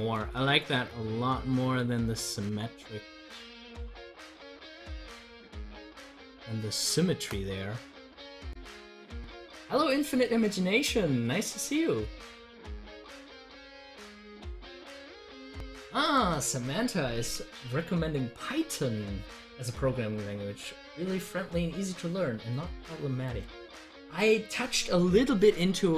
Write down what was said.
more. I like that a lot more than the symmetric and the symmetry there. Hello, Infinite Imagination. Nice to see you. Ah, Samantha is recommending Python as a programming language. Really friendly and easy to learn and not problematic. I touched a little bit into